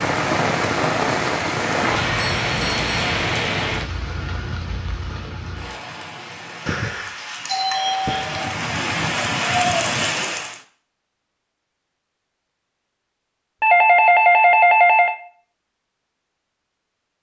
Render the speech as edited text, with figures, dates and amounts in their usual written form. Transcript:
(no speech)